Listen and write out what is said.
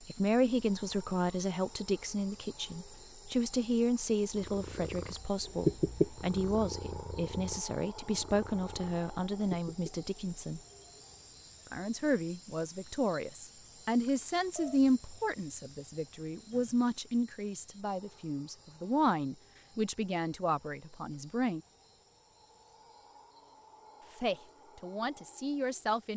If Mary Higgins was required as a help to Dixon in the kitchen, she was to hear and see as little of Frederick as possible, and he was, if necessary, to be spoken of to her under the name of Mr. Dickinson. Clarence Hervey was victorious, and his sense of the importance of this victory was much increased by the fumes of the wine, which began to operate upon his brain. "Faith, to want to see yourself in